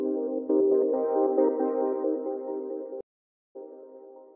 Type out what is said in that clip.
(no speech)